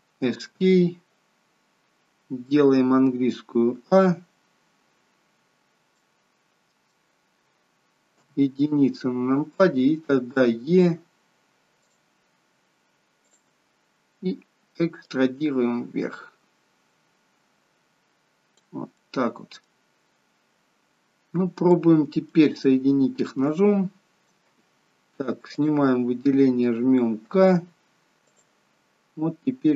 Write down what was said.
SK. Делаем английскую А. Единица на нампаде, и тогда Е. И экстрадируем вверх. Вот так вот. Ну, пробуем теперь соединить их ножом. Так, снимаем выделение, жмем К. Вот теперь